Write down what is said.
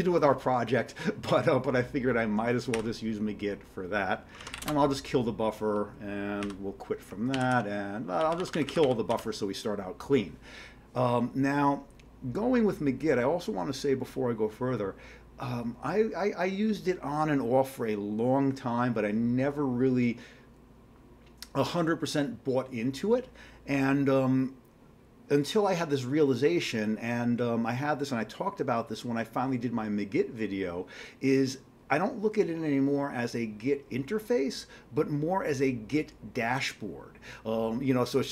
with our project, but I figured I might as well just use Magit for that. And I'll just kill the buffer, and we'll quit from that. And I'm just going to kill all the buffers so we start out clean. Now, going with Magit, I also want to say before I go further, I used it on and off for a long time, but I never really 100% bought into it. And until I had this realization, and I had this, and I talked about this when I finally did my Magit video, is I don't look at it anymore as a Git interface, but more as a Git dashboard. You know, so it's